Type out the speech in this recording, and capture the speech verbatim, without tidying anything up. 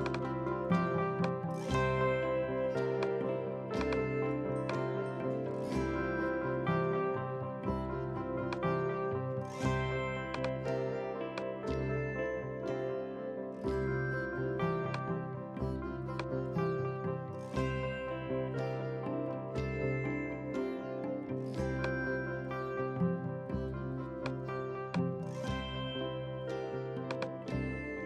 (no speech)